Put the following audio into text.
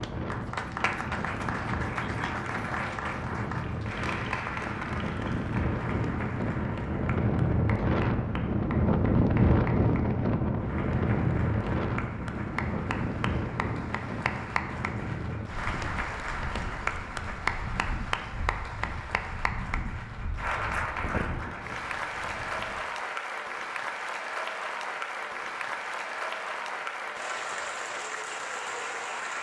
(no speech)